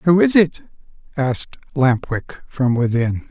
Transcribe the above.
"Who is it?" asked Lampwick from within.